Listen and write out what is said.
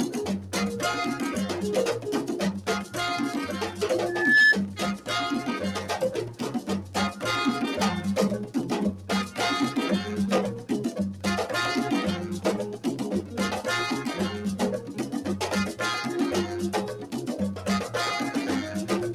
(no speech)